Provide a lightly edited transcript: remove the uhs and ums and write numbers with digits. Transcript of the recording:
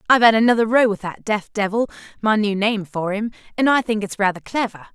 I've had another row with that deaf devil, my new name for him, and I think it's rather clever.